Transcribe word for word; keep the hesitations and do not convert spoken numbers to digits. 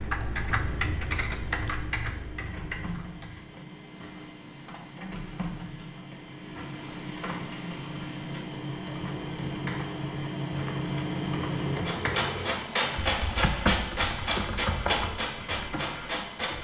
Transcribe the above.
(no speech)